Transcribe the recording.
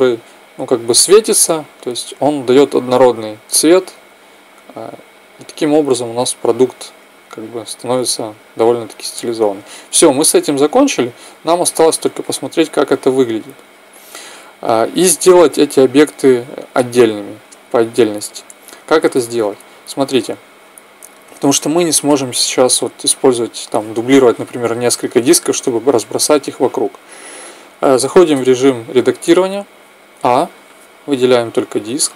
светится, то есть он дает однородный цвет. И таким образом у нас продукт становится довольно-таки стилизованным. Все, мы с этим закончили. Нам осталось только посмотреть, как это выглядит. И сделать эти объекты отдельными, по отдельности. Как это сделать? Смотрите. Потому что мы не сможем сейчас использовать, дублировать, например, несколько дисков, чтобы разбросать их вокруг. Заходим в режим редактирования. Выделяем только диск.